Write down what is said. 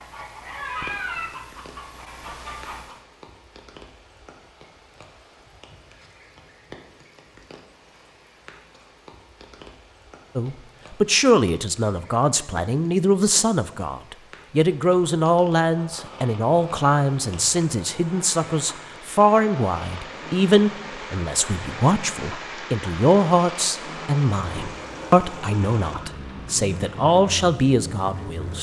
Oh, but surely it is none of God's planning, neither of the Son of God. Yet it grows in all lands and in all climes, and sends its hidden suckers far and wide, even, unless we be watchful, into your hearts and mine. But I know not, save that all shall be as God wills.